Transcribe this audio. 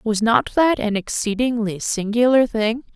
Was not that an exceedingly singular thing?